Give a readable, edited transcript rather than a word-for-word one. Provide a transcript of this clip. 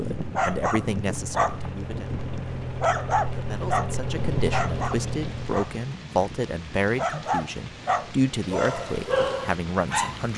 wood, and everything necessary to move it in. The metal's in such a condition of twisted, broken, faulted, and buried confusion due to the earthquake having run some hundreds